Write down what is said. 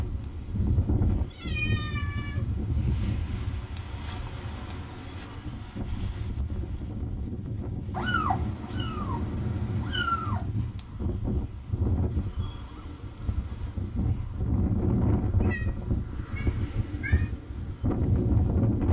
(no speech)